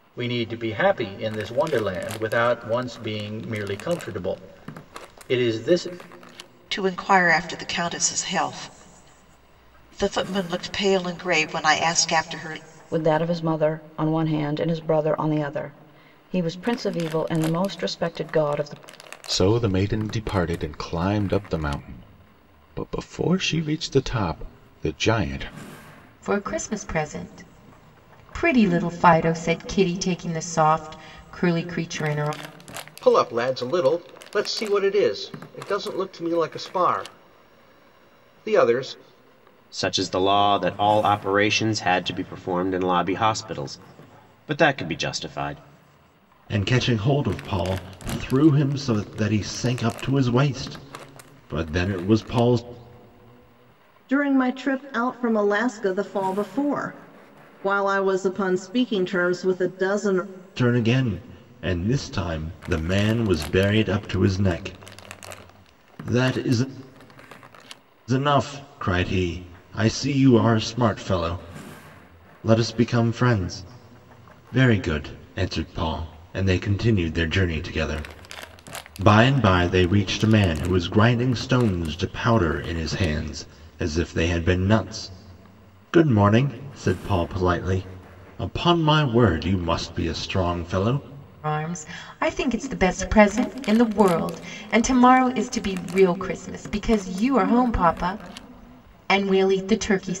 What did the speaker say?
We need to be happy in this wonderland without once being merely comfortable. It is this... To inquire after the Countess's health. The footman looked pale and grave when I asked after her, with that of his mother on one hand and his brother on the other. He was Prince of Evil and the most respected god of the... So the maiden departed and climbed up the mountain. But before she reached the top, the giant... For a Christmas present. Pretty little Fido, said Kitty, taking the soft, curly creature in her arms. Pull up, lads, a little. Let's see what it is. It doesn't look to me like a spar. The others... Such is the law that all operations had to be performed in lobby hospitals. But that could be justified. And catching hold of Paul, threw him so that he sank up to his waist. But then it was Paul's... During my trip out from Alaska the fall before, while I was upon speaking terms with a dozen... Turn again, and this time the man was buried up to his neck. That is enough, cried he. I see you are a smart fellow. Let us become friends. Very good, answered Paul, and they continued their journey together. By and by they reached a man who was grinding stones to powder in his hands, as if they had been nuts. Good morning, said Paul politely. Upon my word, you must be a strong fellow. Arms. I think it's the best present in the world, and tomorrow is to be real Christmas, because you are home, Papa. And we'll eat the turkey